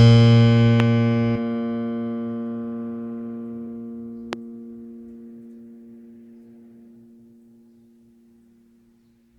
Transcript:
(no speech)